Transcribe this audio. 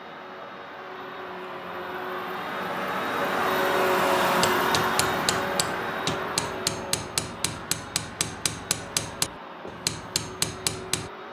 (no speech)